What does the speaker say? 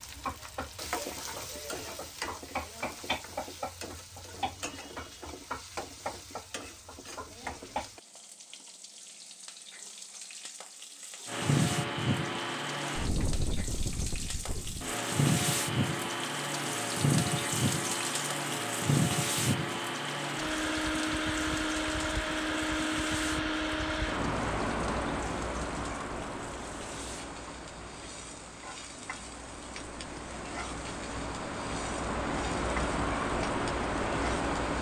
(no speech)